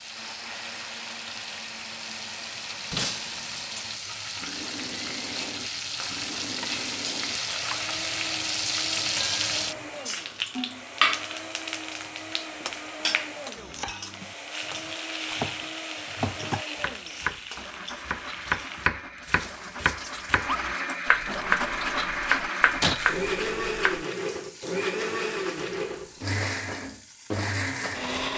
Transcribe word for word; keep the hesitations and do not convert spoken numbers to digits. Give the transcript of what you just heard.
(no speech)